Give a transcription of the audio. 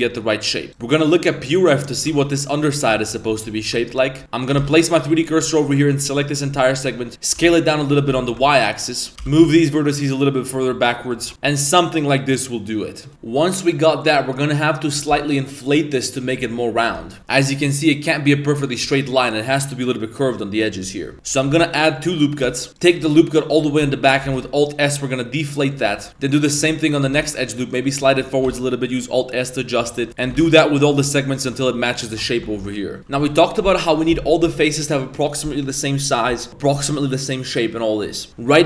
get the right shape. We're gonna look at PureRef to see what this underside is supposed to be shaped like. I'm gonna place my 3D cursor over here and select this entire segment, scale it down a little bit on the y-axis, move these vertices a little bit further backwards, and something like this will do it. Once we got that, we're gonna have to slightly inflate this to make it more round. As you can see, it can't be a perfectly straight line. It has to be a little bit curved on the edges here. So I'm gonna add 2 loop cuts, take the loop cut all the way in the back, and with Alt-S, we're gonna deflate that. Then do the same thing on the next edge loop, maybe slide it forwards a little bit, use Alt-S to adjust it, and do that with all the segments until it matches the shape over here. Now, we talked about how we need all the faces to have approximately the same size, approximately the same shape, and all this. Right